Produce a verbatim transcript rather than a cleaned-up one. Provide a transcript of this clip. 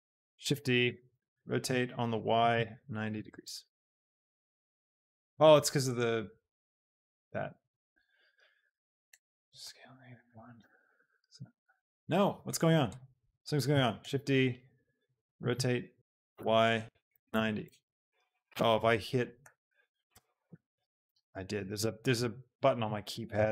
Shift D, rotate on the Y ninety degrees. Oh, it's because of the that scale negative one. No, what's going on? Something's going on. Shift D, rotate Y ninety. Oh, if I hit, I did. There's a there's a button on my keypad.